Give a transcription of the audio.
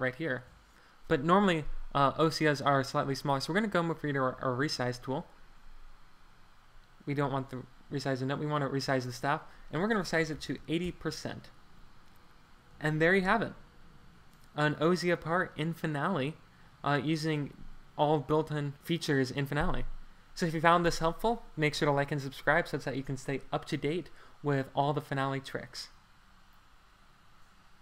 right here. But normally OCS are slightly smaller, so we're going to go over to our resize tool. We don't want to resize the note, we want to resize the staff, and we're going to resize it to 80%. And there you have it. An OZ part in Finale using all built-in features in Finale. So if you found this helpful, make sure to like and subscribe so that you can stay up to date with all the Finale tricks.